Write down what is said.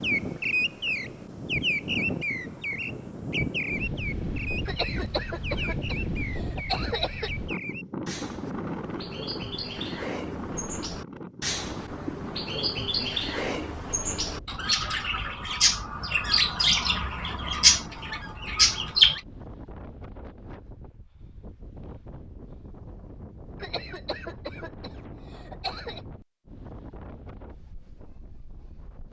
(no speech)